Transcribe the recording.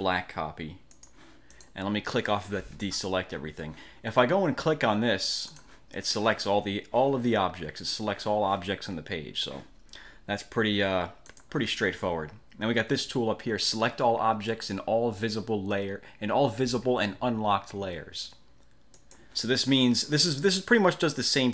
black copy. And let me click off that, deselect everything. If I go and click on this, it selects all of the objects. It selects all objects on the page. So that's pretty straightforward. Now we got this tool up here, select all objects in all visible and unlocked layers. So this means this is pretty much does the same